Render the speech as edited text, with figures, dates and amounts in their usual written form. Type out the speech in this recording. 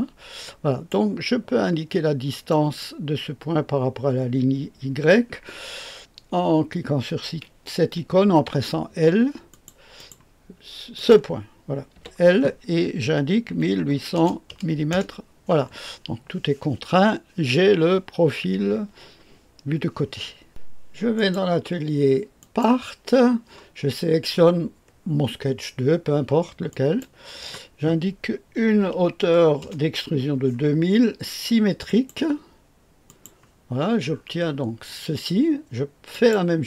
Voilà. Donc je peux indiquer la distance de ce point par rapport à la ligne Y en cliquant sur cette icône, en pressant L, ce point, voilà, L, et j'indique 1800 mm, voilà. Donc tout est contraint, j'ai le profil vu de côté. Je vais dans l'atelier Part, je sélectionne mon sketch 2, peu importe lequel. J'indique une hauteur d'extrusion de 2000 symétrique. Voilà, j'obtiens donc ceci. Je fais la même